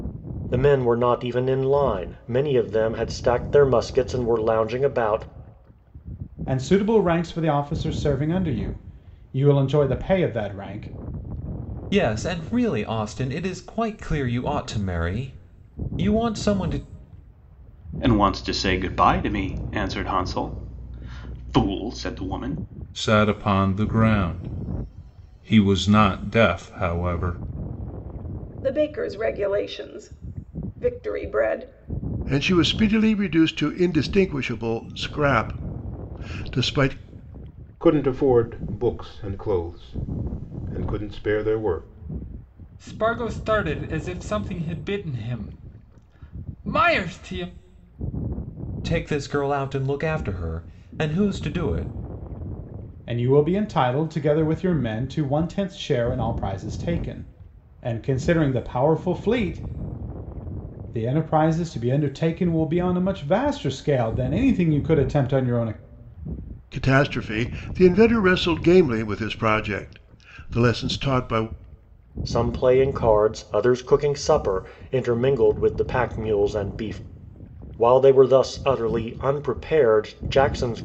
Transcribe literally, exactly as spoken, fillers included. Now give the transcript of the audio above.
The men were not even in line. Many of them had stacked their muskets and were lounging about. And suitable ranks for the officers serving under you. You will enjoy the pay of that rank. Yes, and really, Austin, it is quite clear you ought to marry. You want someone to... And wants to say goodbye to me, answered Hansel. Fool, said the woman. Sat upon the ground. He was not deaf, however. The baker's regulations. Victory bread. And she was speedily reduced to indistinguishable scrap. Despite... Couldn't afford books and clothes, and couldn't spare their work. Spargo started as if something had bitten him. Myers to you! Take this girl out and look after her, and who's to do it? And you will be entitled, together with your men, to one-tenth share in all prizes taken. And considering the powerful fleet, the enterprises to be undertaken will be on a much vaster scale than anything you could attempt on your own. Catastrophe, the inventor wrestled gamely with his project. The lessons taught by some playing cards, others cooking supper, intermingled with the pack mules and beef. While they were thus utterly unprepared, Jackson's